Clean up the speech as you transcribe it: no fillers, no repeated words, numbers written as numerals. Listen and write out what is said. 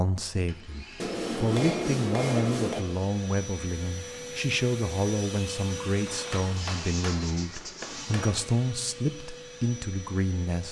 unsaved him. For lifting one end of the long web of linen, she showed the hollow when some great stone had been removed, and Gaston slipped into the green nest